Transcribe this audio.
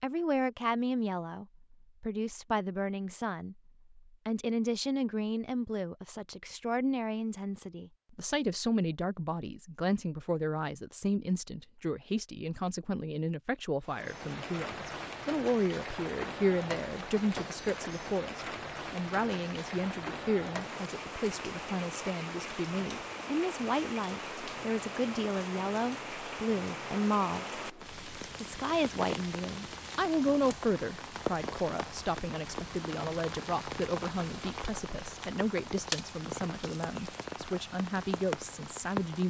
everywhere a cadmium yellow, produced by the burning sun, and in addition a green and blue of such extraordinary intensity. The sight of so many dark bodies glancing before their eyes at the same instant drew a hasty and consequently an ineffectual fire from the Hurons. Then a warrior appeared here and there, driven to the skirts of the forest, and rallying as he entered the clearing as at the place where the final stand was to be made. In this white light there is a good deal of yellow, blue, and mauve. The sky is white and blue. "I will go no further," cried Cora, stopping unexpectedly on a ledge of rock that overhung a deep precipice at no great distance from the summit of the mountain, to which unhappy ghosts and savage demons